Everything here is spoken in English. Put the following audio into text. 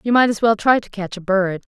You might as well try to catch a bird.